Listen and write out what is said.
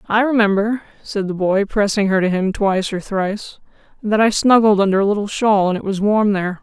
"I remember," said the boy, pressing her to him twice or thrice, "that I snuggled under a little shawl and it was warm there."